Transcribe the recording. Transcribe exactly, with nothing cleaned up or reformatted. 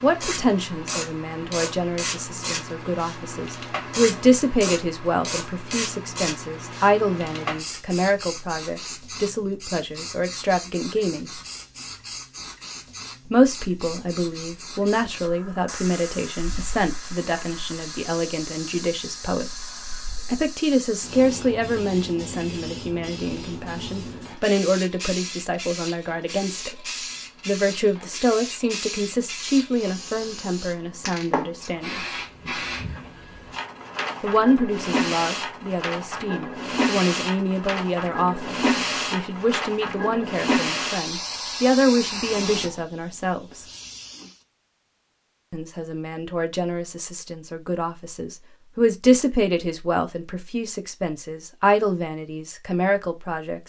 What pretensions of a man toward generous assistance or good offices, who has dissipated his wealth in profuse expenses, idle vanities, chimerical progress, dissolute pleasures, or extravagant gaming? Most people, I believe, will naturally, without premeditation, assent to the definition of the elegant and judicious poet. Epictetus has scarcely ever mentioned the sentiment of humanity and compassion, but in order to put his disciples on their guard against it. The virtue of the Stoics seems to consist chiefly in a firm temper and a sound understanding. The one produces love, the other esteem. The one is amiable, the other awful. We should wish to meet the one character in a friend, the other we should be ambitious of in ourselves. Has a man toward generous assistance or good offices, who has dissipated his wealth in profuse expenses, idle vanities, chimerical projects,